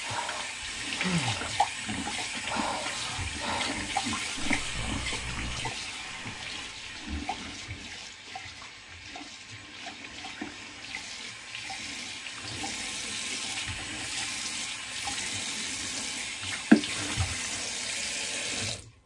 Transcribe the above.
(no speech)